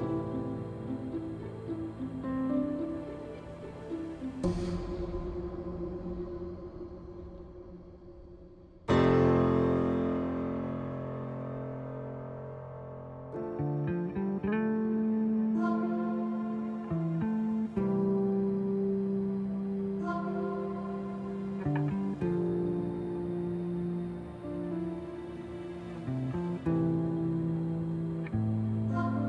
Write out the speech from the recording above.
(no speech)